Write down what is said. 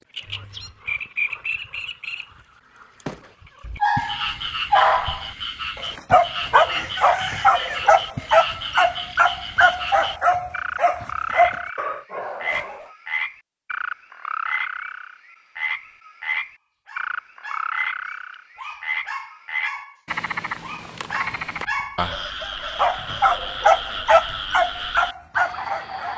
(no speech)